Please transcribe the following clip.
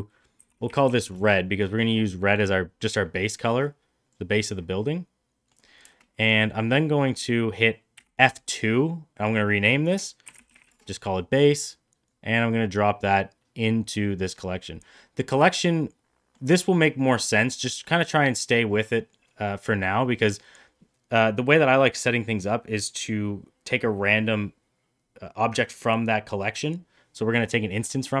we'll call this red because we're going to use red as just our base color, the base of the building. And I'm then going to hit F2. I'm going to rename this, just call it base, and I'm going to drop that into this collection. The collection, this will make more sense. Just kind of try and stay with it for now, because the way that I like setting things up is to take a random object from that collection. So we're going to take an instance from